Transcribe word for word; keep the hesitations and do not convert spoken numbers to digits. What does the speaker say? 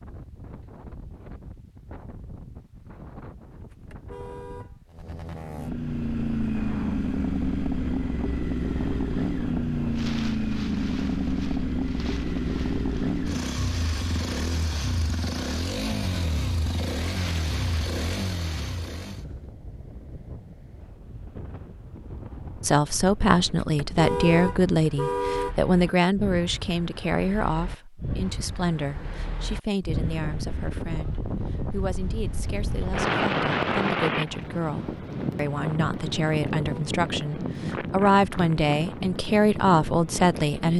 So passionately to that dear good lady that when the grand barouche came to carry her off into splendor, she fainted in the arms of her friend, who was indeed scarcely less affected than the good-natured girl. One, not the chariot under construction, arrived one day and carried off old Sedley and his